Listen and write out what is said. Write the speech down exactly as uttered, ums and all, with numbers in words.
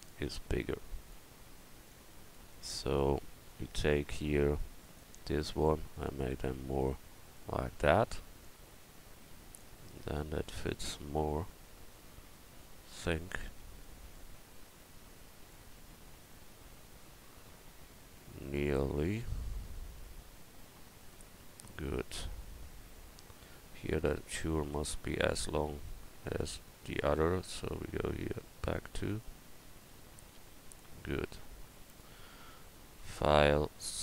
is bigger. So we take here this one and make them more like that. Then that fits more sync. Nearly good. Here that sure must be as long as the other, so we go here back to good. File,